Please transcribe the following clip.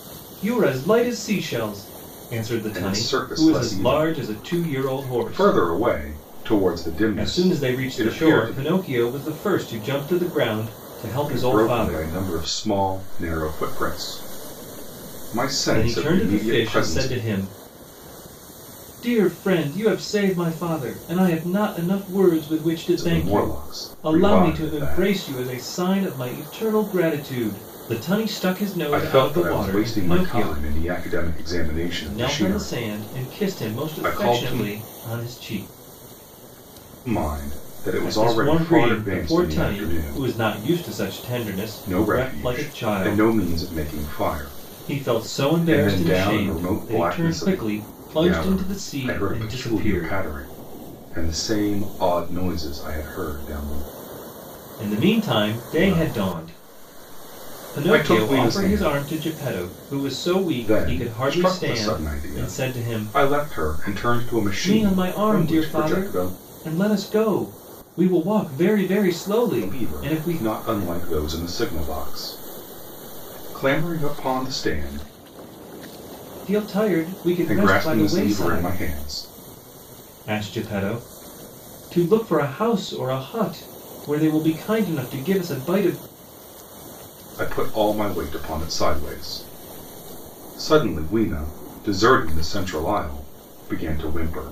You are as light as seashells, answered the tunny, who was as large as a 2-year-old horse. Further away, towards the dimness, as soon as they reached the shore, Pinocchio was the first to jump to the ground to help his old father. By a number of small, narrow footprints. My sense of immediate presence. And he turned to the fish and said to him, "Dear friend, you have saved my father, and I have not enough words with which to thank you. Allow me to embrace you as a sign of my eternal gratitude." The tunny stuck his nose out of the water. I felt that I was wasting my time in the academic examination of the shearer. Knelt on the sand and kissed him most affectionately on his cheek. Mind that it was already far advanced in the afternoon. Who was not used to such tenderness, wept like a child, and no means of making fire. He felt so embarrassed and ashamed that he turned quickly, plunged into the sea, and disappeared. Pattering, and the same odd noises I had heard down below. In the meantime, day had dawned. Pinocchio offered his arm to Geppetto, who was so weak he could hardly stand, and said to him, I left her and turned to a machine. "Me on my arm, dear father, and let us go. We will walk very, very slowly, and if we..." Not unlike those in the signal box. Clambering upon the stand, "Feel tired, we can rest by the wayside." And grasping the lever in my hands, asked Geppetto, "To look for a house or a hut, where they will be kind enough to give us a bite of..." I put all my weight upon it sideways. Suddenly Weena, deserting the central aisle, began to whimper.